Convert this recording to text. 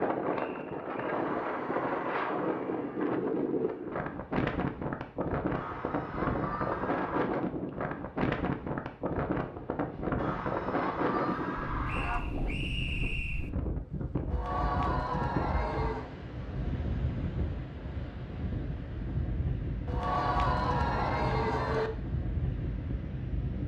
(no speech)